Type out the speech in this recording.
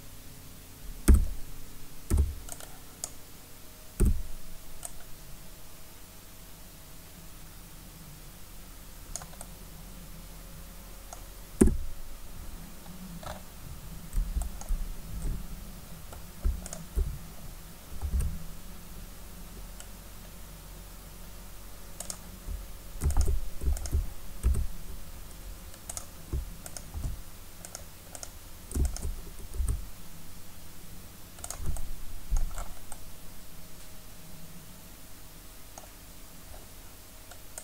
(no speech)